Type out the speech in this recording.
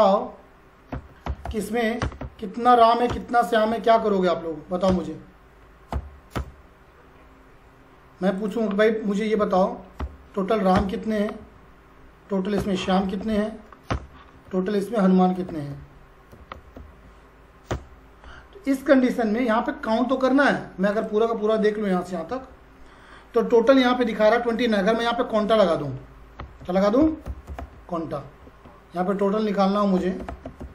किसमें कितना राम है कितना श्याम है, क्या करोगे आप लोग बताओ मुझे। मैं पूछूं कि भाई मुझे ये बताओ टोटल राम कितने हैं, टोटल इसमें श्याम कितने हैं, टोटल इसमें हनुमान कितने हैं। तो इस कंडीशन में यहाँ पे काउंट तो करना है। मैं अगर पूरा का पूरा देख लूँ यहाँ से यहाँ तक तो टोटल यहाँ पे दिखा रहा है 29। अगर मैं यहाँ पे कौंटा लगा दूँ, क्या लगा दूँ, कौंटा। यहाँ पे टोटल निकालना हो मुझे